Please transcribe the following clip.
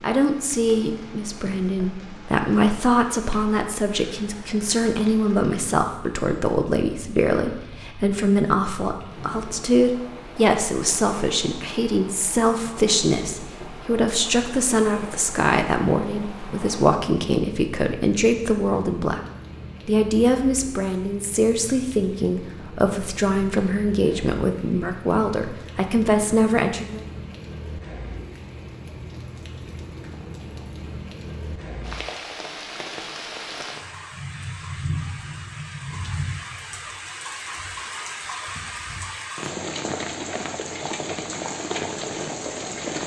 I don't see, Miss Brandon, that my thoughts upon that subject can concern anyone but myself, retorted the old lady severely. And from an awful altitude? Yes, it was selfish and hating selfishness. He would have struck the sun out of the sky that morning with his walking cane if he could, and draped the world in black. The idea of Miss Brandon seriously thinking of withdrawing from her engagement with Mark Wilder, I confess, never entered my mind.